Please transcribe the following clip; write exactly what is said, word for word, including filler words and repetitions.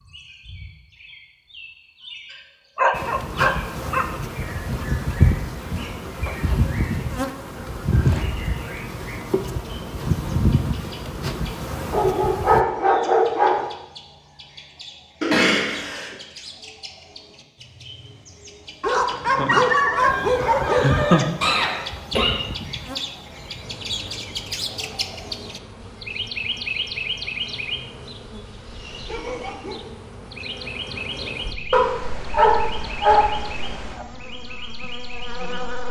(no speech)